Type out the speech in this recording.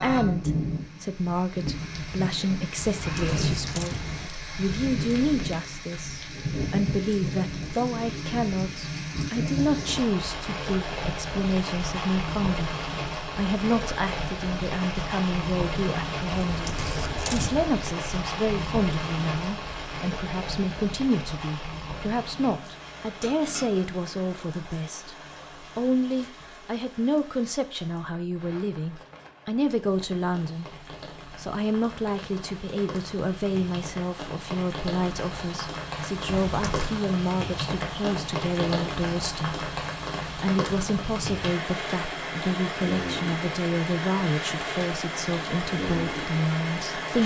"And," said Margaret, blushing excessively as she spoke, "you do me justice, and believe that though I did not choose to give explanations of my conduct, I have not acted in the unbecoming way you apprehended. Miss Lennox seems very fond of you now, and perhaps may continue to be, perhaps not. I dare say it was all for the best. Only I had no conception of how you were living. I never go to London, so I am not likely to be able to avail myself of your polite offers." As he drove up, he and Margaret stood close together on the doorstep, and it was impossible but that the recollection of the day of the riot should force itself into both their minds.